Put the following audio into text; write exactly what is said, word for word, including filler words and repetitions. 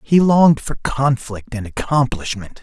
He longed for conflict and accomplishment.